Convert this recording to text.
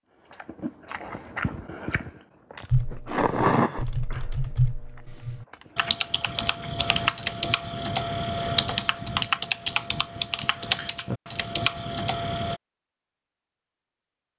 (no speech)